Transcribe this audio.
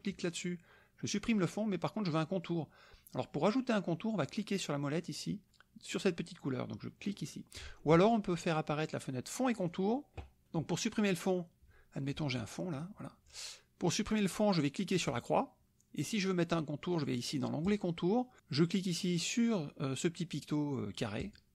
clique là-dessus, je supprime le fond, mais par contre je veux un contour. Alors pour ajouter un contour, on va cliquer sur la molette ici, sur cette petite couleur, donc je clique ici. Ou alors on peut faire apparaître la fenêtre fond et contour. Donc pour supprimer le fond, admettons j'ai un fond là, voilà. Pour supprimer le fond, je vais cliquer sur la croix, et si je veux mettre un contour, je vais ici dans l'onglet contour, je clique ici sur ce petit picto carré,